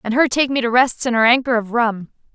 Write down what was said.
and her take me to rests in her anchor of rum.